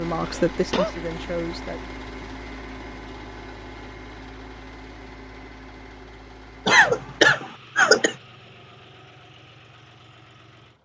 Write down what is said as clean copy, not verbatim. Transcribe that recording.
remarks that this incident shows that